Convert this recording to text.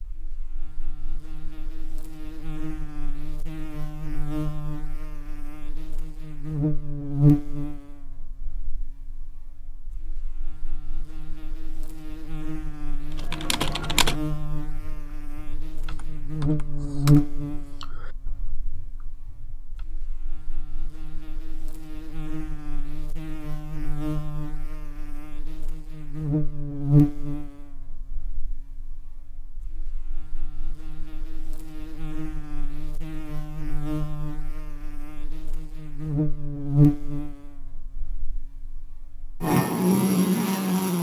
(no speech)